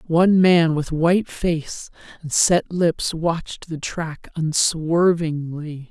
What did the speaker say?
One man with white face and set lips watched the track unswervingly.